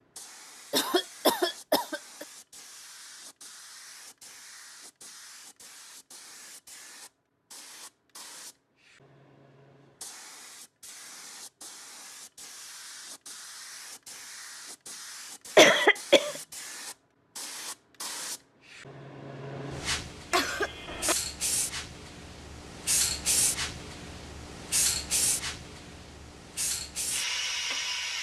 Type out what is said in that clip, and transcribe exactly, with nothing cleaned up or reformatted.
(no speech)